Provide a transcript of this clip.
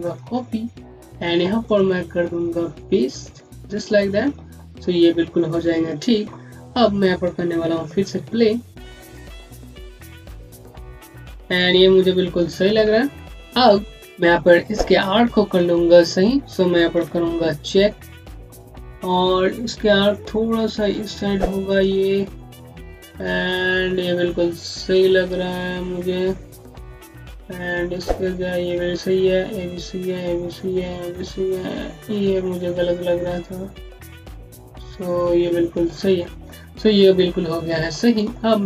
Copy and यहाँ पर मैं कर दूंगा पेस्ट जस्ट लाइक दैट। सो ये बिल्कुल हो जाएगा ठीक। अब मैं यहाँ पर करने वाला हूँ फिर से प्ले एंड ये मुझे बिल्कुल सही लग रहा है। अब मैं यहाँ पर इसके आर्क को कर लूंगा सही। सो मैं यहाँ पर करूंगा चेक और इसके आर्क थोड़ा सा इस साइड होगा ये एंड ये बिल्कुल सही लग रहा है मुझे एंड इसका क्या ये भी सही है, ये भी सही है, ये भी सही है, ये भी सही है, ये मुझे गलत लग रहा था। सो ये बिल्कुल सही है। सो ये बिल्कुल हो गया है सही। अब